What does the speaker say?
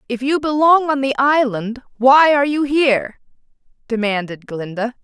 "If you belong on the island, why are you here?" demanded Glinda.